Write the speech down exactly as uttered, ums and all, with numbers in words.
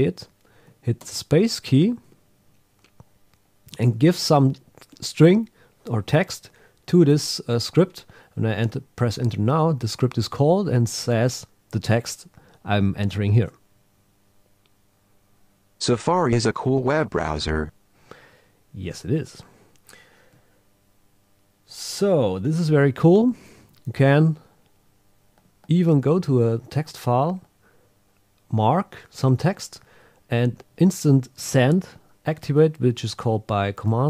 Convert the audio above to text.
hit the space key and give some string or text to this uh, script. When I enter, press enter now, the script is called and says the text I'm entering here. Safari is a cool web browser. Yes, it is. So this is very cool. You can even go to a text file, mark some text, and instant send activate, which is called by command